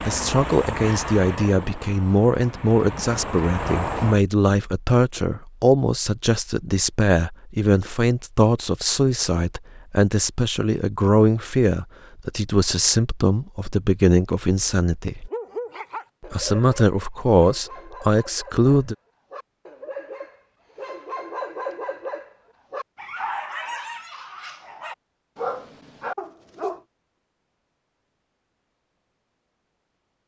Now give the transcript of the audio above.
The struggle against the idea became more and more exasperating, made life a torture, almost suggested despair, even faint thoughts of suicide, and especially a growing fear that it was a symptom of the beginning of insanity. As a matter of course, I exclude